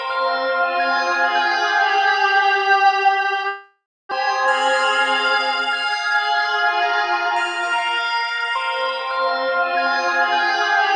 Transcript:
(no speech)